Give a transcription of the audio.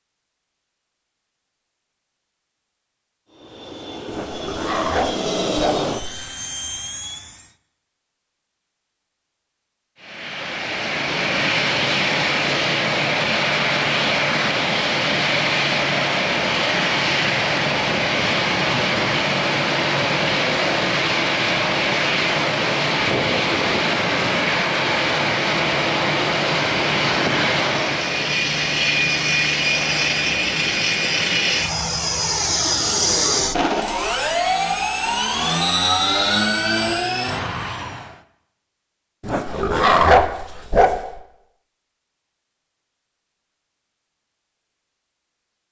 (no speech)